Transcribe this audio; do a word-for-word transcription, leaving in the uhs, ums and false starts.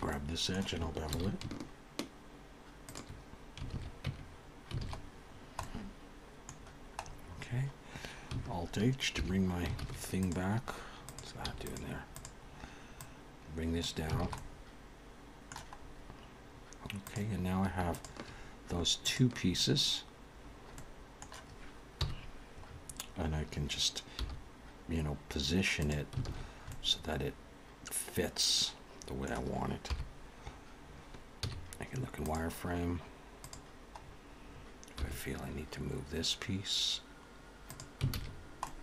grab this edge and I'll bevel it. Okay, Alt H to bring my thing back. What's that doing there? Bring this down. Okay, and now I have those two pieces. And I can just, you know, position it so that it fits the way I want it. I can look in wireframe. If I feel I need to move this piece,